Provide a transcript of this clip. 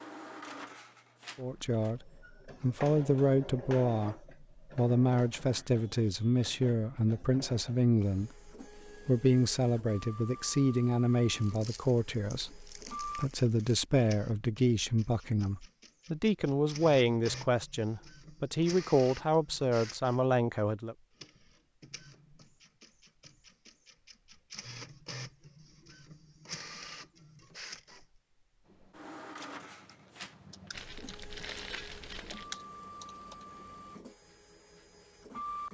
courtyard and followed the road to Blois while the marriage festivities of Monsieur and the Princess of England were being celebrated with exceeding animation by the courtiers, but to the despair of De Guiche and Buckingham. The deacon was weighing this question, but he recalled how absurd Samolenko had looked.